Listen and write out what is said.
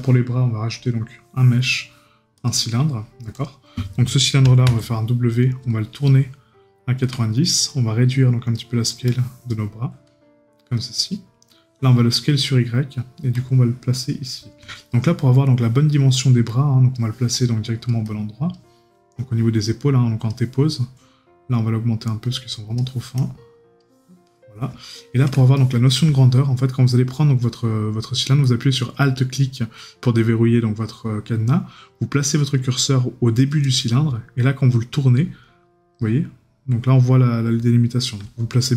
Pour les bras, on va rajouter donc un mesh, un cylindre, d'accord. Donc ce cylindre-là, on va faire un W, on va le tourner à 90, on va réduire donc un petit peu la scale de nos bras, comme ceci. Là, on va le scale sur Y, et du coup, on va le placer ici. Donc là, pour avoir donc la bonne dimension des bras, hein, donc on va le placer donc directement au bon endroit. Donc au niveau des épaules, hein, donc en T-pose, là, on va l'augmenter un peu parce qu'ils sont vraiment trop fins. Voilà. Et là, pour avoir donc la notion de grandeur, en fait, quand vous allez prendre donc, votre cylindre, vous appuyez sur Alt-clic pour déverrouiller donc, votre cadenas. Vous placez votre curseur au début du cylindre, et là, quand vous le tournez, vous voyez, donc là, on voit la délimitation. Vous le placez